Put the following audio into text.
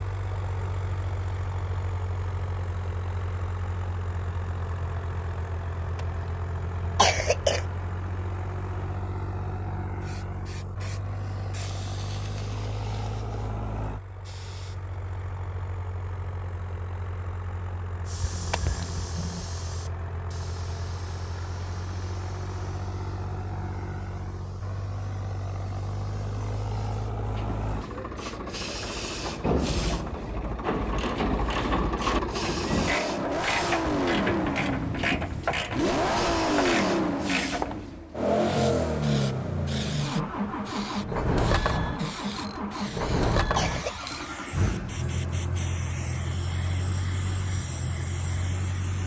(no speech)